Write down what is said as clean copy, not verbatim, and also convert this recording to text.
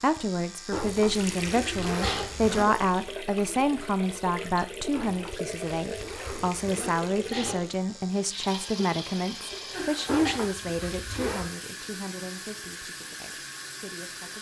Afterwards, for provisions and victualling, they draw out of the same common stock about 200 pieces of 8, also a salary for the surgeon and his chest of medicaments, which usually is rated at 200 or 250 pieces of 8.